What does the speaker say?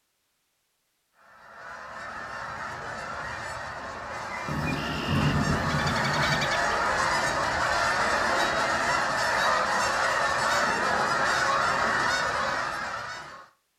(no speech)